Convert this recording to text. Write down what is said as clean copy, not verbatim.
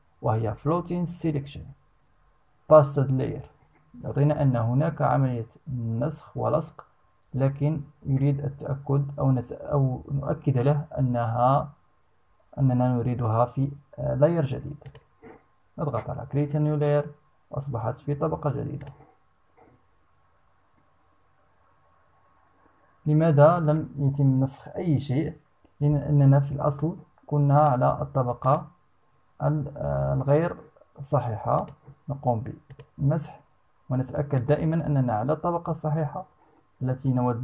وهي floating selection pasted layer. يعطينا أن هناك عملية نسخ ولصق، لكن يريد التأكد أو نؤكد له أننا نريدها في layer جديد. نضغط على create a new layer وأصبحت في طبقة جديدة. لماذا لم يتم نسخ أي شيء؟ لأننا في الأصل كنا على الطبقة الغير صحيحة. نقوم بمسح ونتأكد دائما أننا على الطبقة الصحيحة التي نود